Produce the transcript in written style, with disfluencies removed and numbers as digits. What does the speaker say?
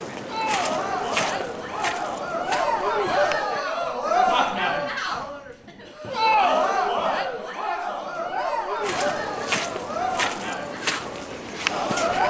(no speech)